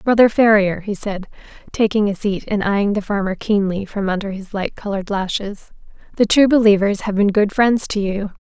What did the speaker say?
"Brother Farrier," he said, taking a seat and eyeing the farmer keenly from under his light-colored lashes, "the true believers have been good friends to you.